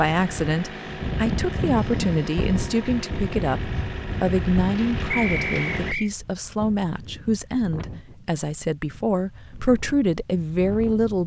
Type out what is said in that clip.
By accident, I took the opportunity, in stooping to pick it up, of igniting privately the piece of slow match whose end, as I said before, protruded a very little